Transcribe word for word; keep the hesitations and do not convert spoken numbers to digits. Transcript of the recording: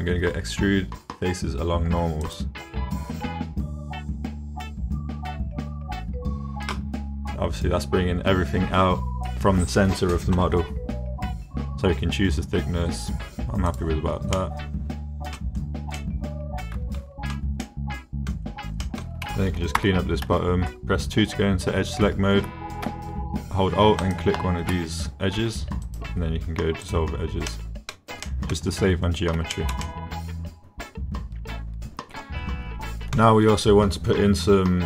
I'm going to go extrude faces along normals. Obviously that's bringing everything out from the center of the model. So you can choose the thickness. I'm happy with about that. Then you can just clean up this bottom. Press two to go into edge select mode. Hold Alt and click one of these edges. And then you can go dissolve edges. Just to save on geometry. Now we also want to put in some